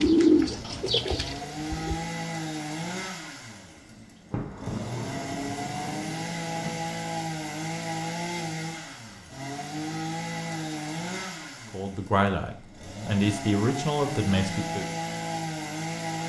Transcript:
called the Grylight, and is the original of the domestic boot.